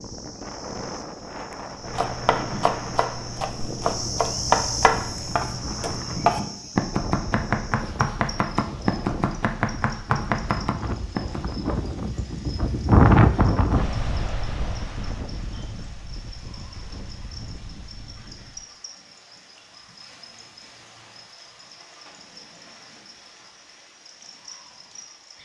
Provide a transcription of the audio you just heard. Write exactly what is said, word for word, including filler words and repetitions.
(no speech)